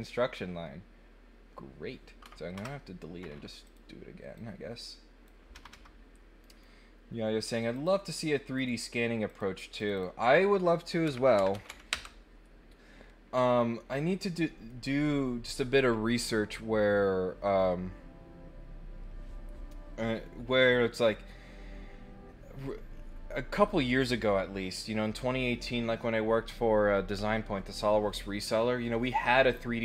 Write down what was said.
construction line. Great. So I'm gonna have to delete it and just do it again, I guess. Yeah, you're saying I'd love to see a 3D scanning approach too. I would love to as well. I need to do just a bit of research where it's like a couple years ago at least, you know, in 2018, like when I worked for Design Point, the SolidWorks reseller, you know, we had a 3D